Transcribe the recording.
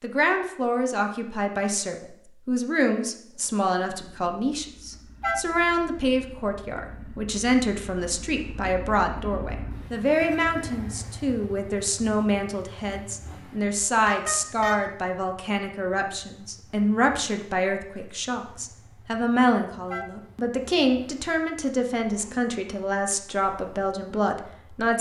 The ground floor is occupied by servants, whose rooms, small enough to be called niches, surround the paved courtyard, which is entered from the street by a broad doorway. The very mountains, too, with their snow-mantled heads and their sides scarred by volcanic eruptions and ruptured by earthquake shocks, have a melancholy look. But the king, determined to defend his country to the last drop of Belgian blood, not